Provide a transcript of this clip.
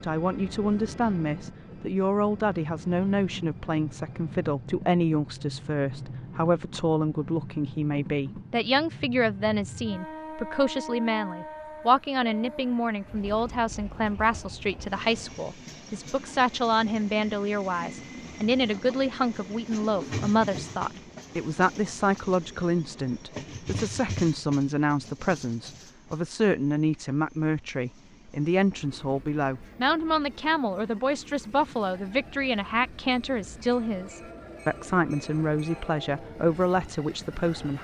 I want you to understand, miss, that your old daddy has no notion of playing second fiddle to any youngster's first, however tall and good-looking he may be. That young figure of then is seen, precociously manly, walking on a nipping morning from the old house in Clanbrassil Street to the high school, his book satchel on him bandolier-wise, and in it a goodly hunk of wheaten loaf, a mother's thought. It was at this psychological instant that a second summons announced the presence of a certain Anita McMurtry in the entrance hall below. Mount him on the camel or the boisterous buffalo, the victory in a hack canter is still his. Excitement and rosy pleasure over a letter which the postman